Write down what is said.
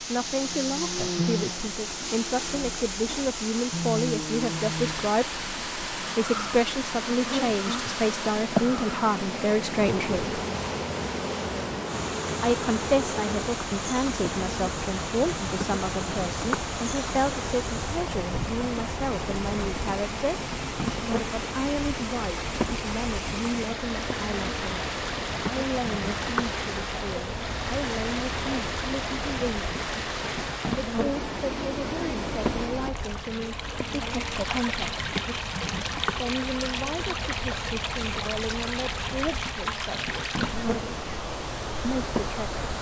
Nothing to laugh at, he repeated, in such an exhibition of human folly as you have just described. His expression suddenly changed, his face darkened and hardened very strangely. I confess I had often fancied myself transformed into some other person, and have felt a certain pleasure in viewing myself in my new character. But I am his wife, his mamma's new lodging at Islington. I alone will plead for reform. I alone will plead to listen to reason. It seems that he has again taken a liking to me. We kept the contract. Benjamin, why does he persist in dwelling on that dreadful subject? Most pathetic,